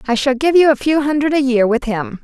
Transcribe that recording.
I shall give you a few hundred a year with him.